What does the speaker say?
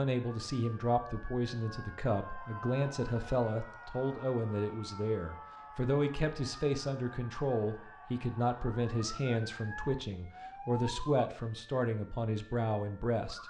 Unable to see him drop the poison into the cup, a glance at Hafela told Owen that it was there, for though he kept his face under control, he could not prevent his hands from twitching, or the sweat from starting upon his brow and breast.